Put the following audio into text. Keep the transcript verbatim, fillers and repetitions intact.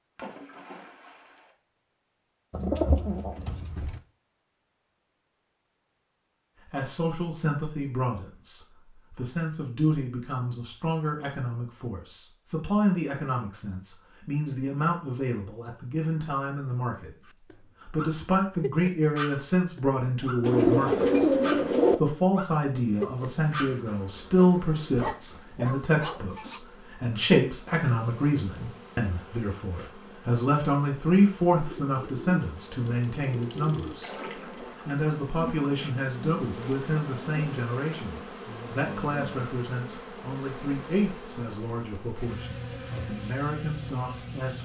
As social sympathy broadens, the sense of duty becomes a stronger economic force. Supply in the economic sense means the amount available at the given time in the market. But despite the great area since brought into the world markets, the false idea of a century ago still persists in the textbooks and shapes economic reasoning, and, therefore, has left only three-fourths enough descendants to maintain its numbers. And as the population has doubled within the same generation, that class represents only three-eighths as large a proportion of the American stock as